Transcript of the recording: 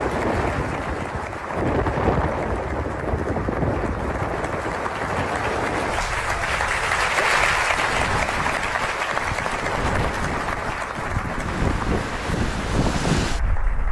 (no speech)